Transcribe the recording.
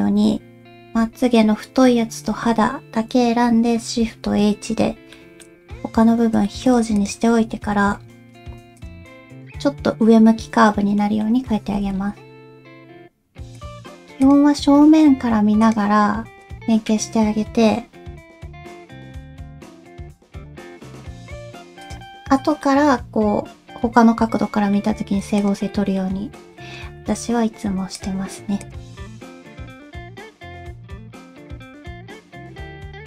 ように、まつげの太いやつと肌だけ選んでシフト H で他の部分表示にしておいてから、ちょっと上向きカーブになるように変えてあげます。基本は正面から見ながら変形してあげて、後からこう他の角度から見た時に整合性取るように私はいつもしてますね。